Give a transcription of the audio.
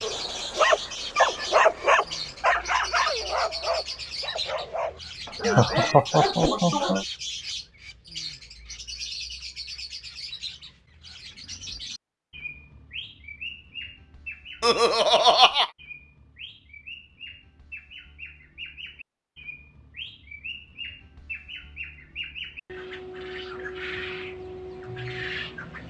(no speech)